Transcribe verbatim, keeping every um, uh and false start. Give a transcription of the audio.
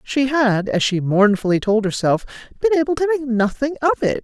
She had, as she mournfully told herself, been able to make nothing of it.